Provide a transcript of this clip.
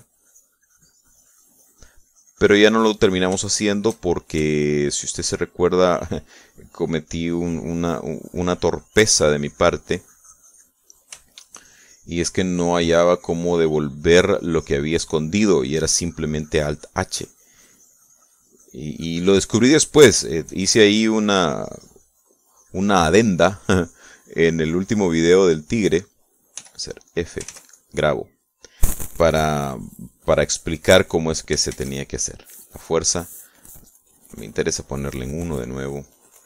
Pero ya no lo terminamos haciendo porque, si usted se recuerda, cometí una torpeza de mi parte. Y es que no hallaba cómo devolver lo que había escondido y era simplemente Alt H. Y lo descubrí después. Hice ahí una adenda en el último video del tigre. Hacer F, grabo. Para explicar cómo es que se tenía que hacer. La fuerza, me interesa ponerle en 1 de nuevo.